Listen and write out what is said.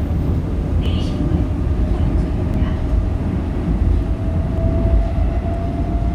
(no speech)